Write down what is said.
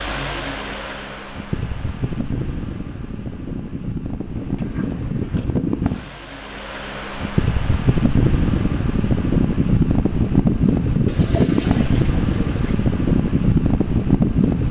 (no speech)